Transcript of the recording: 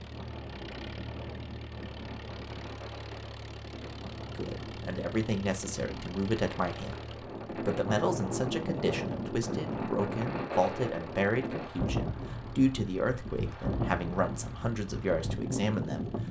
Good, and everything necessary to move it at my hand. But the metal's in such a condition of twisted, broken, faulted, and buried confusion, due to the earthquake that, having run some hundreds of yards to examine them,